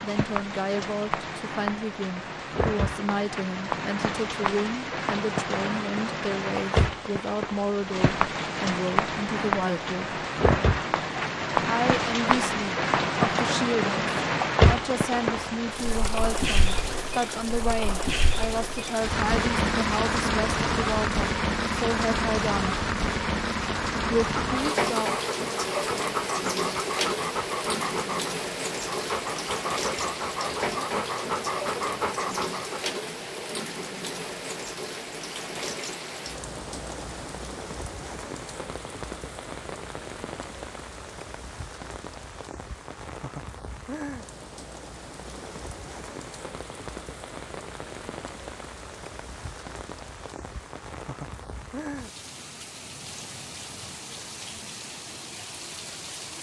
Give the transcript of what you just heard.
Then turned Guy about to find Vivian, who was denied to him, and he took the ring, and the twain went their ways without more ado, and rode into the wildwood. I am Gisli, of the Shieldings. Not your send with me to the Halltown, but on the way I was to tell tidings of the houses west of the water, so have I done. With whose thou?